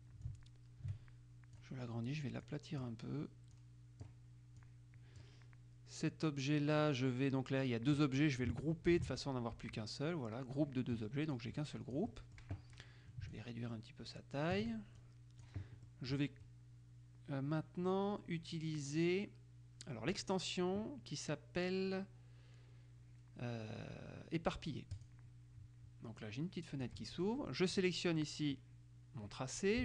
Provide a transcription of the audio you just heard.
Je l'agrandis, je vais l'aplatir un peu. Cet objet-là, donc là, il y a 2 objets, je vais le grouper de façon à n'en avoir plus qu'un seul. Voilà, groupe de 2 objets, donc j'ai qu'un seul groupe. Je vais réduire un petit peu sa taille. Je vais maintenant utiliser l'extension qui s'appelle éparpiller. Donc là, j'ai une petite fenêtre qui s'ouvre. Je sélectionne ici mon tracé.